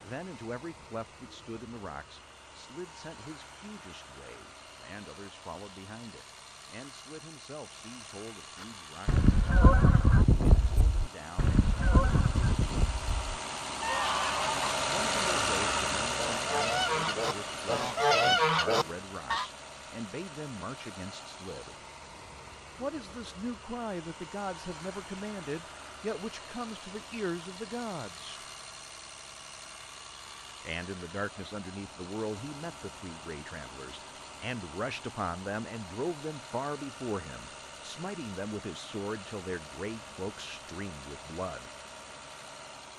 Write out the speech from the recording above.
Then into every cleft that stood in the rocks Slid sent his hugest waves, and others followed behind it, and Slid himself seized hold of huge rocks and pulled them down and red rocks, and bade them march against Slid. What is this new cry that the gods have never commanded, yet which comes to the ears of the gods? And in the darkness underneath the world he met the three gray travelers, and rushed upon them, and drove them far before him, smiting them with his sword till their gray cloaks streamed with blood.